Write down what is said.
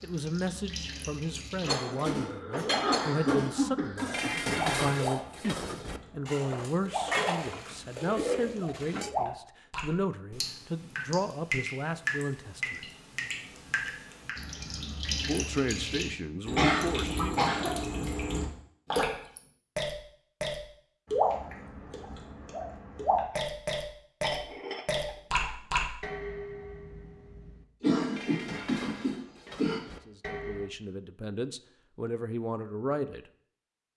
It was a message from his friend the Wanderer, who had been suddenly a violent fever, and growing worse and worse, had now sent in the greatest haste to the notary to draw up his last will and testament. Full trade stations will report. His Declaration of Independence whenever he wanted to write it.